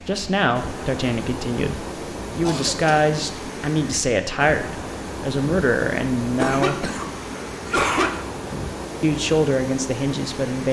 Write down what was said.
Just now, D'Artagnan continued, you were disguised, I mean to say attired, as a murderer, and now... Huge shoulder against the hinges, but in vain.